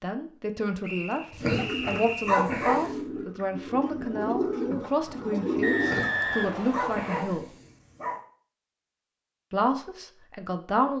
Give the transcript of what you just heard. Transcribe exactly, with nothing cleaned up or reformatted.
Then they turned to the left and walked along a path that ran from the canal across the green fields to what looked like a hill. Blazes and got down